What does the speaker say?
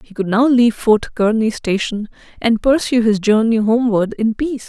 He could now leave Fort Kearny Station and pursue his journey homeward in peace.